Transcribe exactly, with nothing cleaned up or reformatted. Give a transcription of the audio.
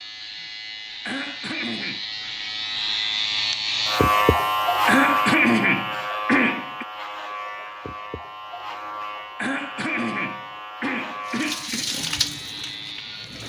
(no speech)